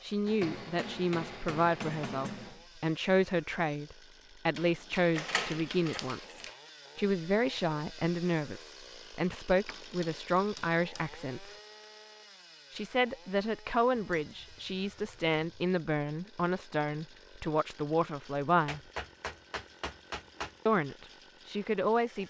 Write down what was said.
She knew that she must provide for herself, and chose her trade, at least chose to begin it once. She was very shy and nervous, and spoke with a strong Irish accent. She said that at Cowan Bridge she used to stand in the burn on a stone to watch the water flow by. During it, she could always see